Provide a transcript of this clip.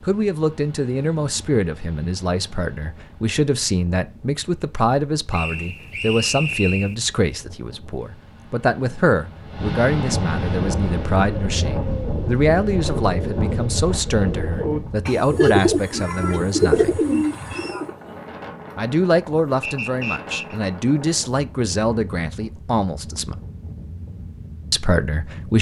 Could we have looked into the innermost spirit of him and his life's partner, we should have seen that, mixed with the pride of his poverty, there was some feeling of disgrace that he was poor, but that with her, regarding this matter, there was neither pride nor shame. The realities of life had become so stern to her that the outward aspects of them were as nothing. I do like Lord Lufton very much, and I do dislike Griselda Grantley almost as much. His partner, we